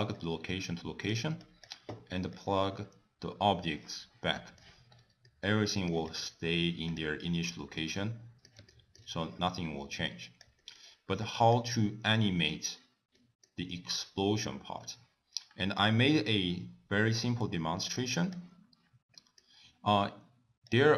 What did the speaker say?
the location to location and plug the objects back. Everything will stay in their initial location, so nothing will change. But how to animate the explosion part? And I made a very simple demonstration. There